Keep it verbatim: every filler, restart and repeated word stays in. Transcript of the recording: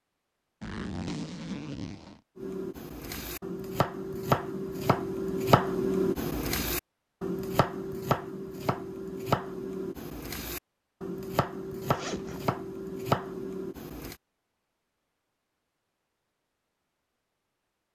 (no speech)